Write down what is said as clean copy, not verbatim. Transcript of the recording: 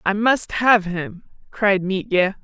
I must have him, cried Mitya.